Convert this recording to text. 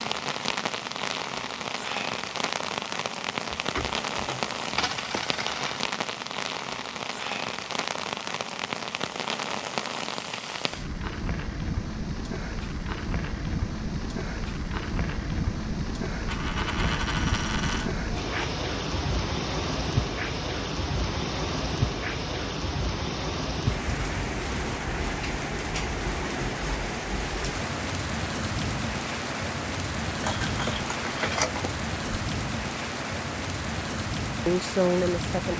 Shown in the second